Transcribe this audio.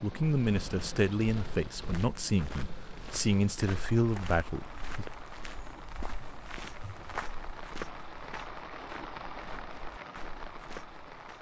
looking the minister steadily in the face but not seeing him, seeing instead a field of battle.